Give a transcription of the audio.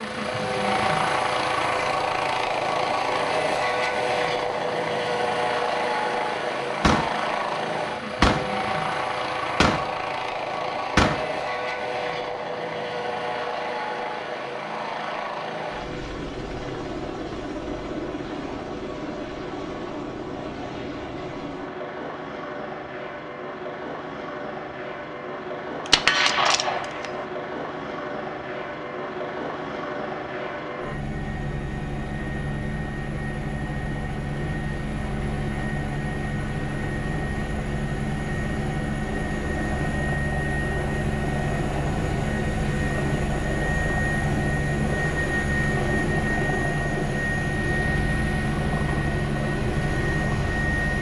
(no speech)